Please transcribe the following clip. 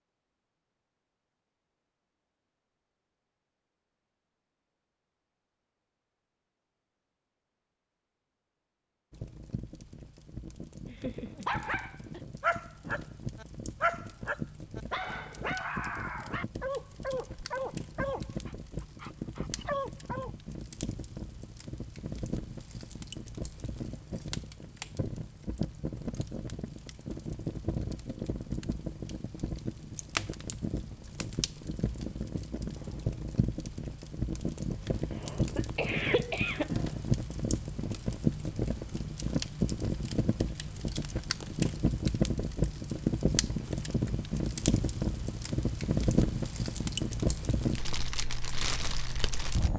(no speech)